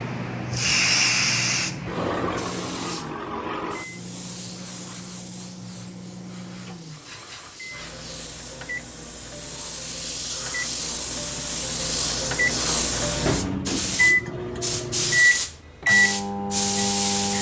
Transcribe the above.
(no speech)